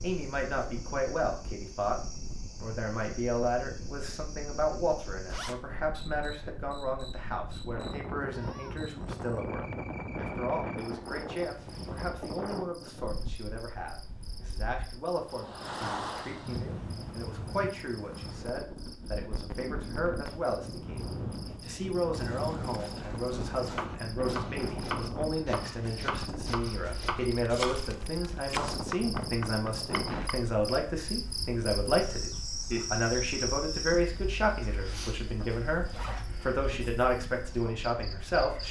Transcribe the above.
Amy might not be quite well, Kitty thought. Or there might be a letter with something about Walter in it, or perhaps matters had gone wrong at the house, where paperers and painters were still at work. After all, it was a great chance, perhaps the only one of the sort that she would ever have. Mrs. Ashe could well afford to treat he knew, and it was quite true what she said, that it was a favor to her as well as the king. To see Rose in her own home, and Rose's husband, and Rose's baby, was only next in interest to seeing Europe. Kitty made out a list of things I mustn't see, things I must do, things I would like to see, things I would like to do. Another she devoted to various good shopping advice which had been given her, for though she did not expect to do any shopping herself,